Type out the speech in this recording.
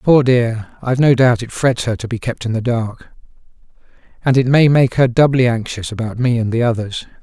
Poor dear, I've no doubt it frets her to be kept in the dark. And it may make her doubly anxious about me and the others.